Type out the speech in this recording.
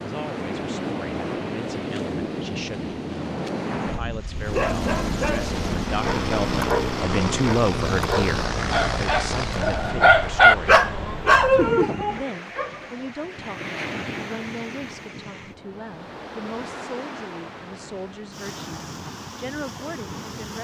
As always, restoring and convincing Element that she shouldn't. Pilot's farewell. Dr. Feldman had been too low for her to hear. There was something that fitted her story. Then, when you don't talk about it, you run no risk of talking too loud. The most soldierly of a soldier's virtues. General Gordon had been